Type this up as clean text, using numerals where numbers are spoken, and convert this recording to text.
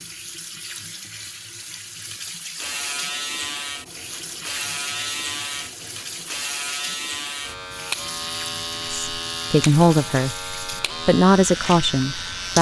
Taken hold of her, but not as a caution,